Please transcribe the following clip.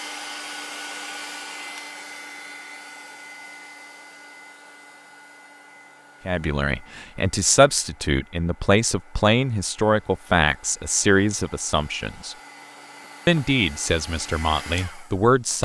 vocabulary, and to substitute in the place of plain historical facts a series of assumptions. Indeed, says Mr. Motley, the word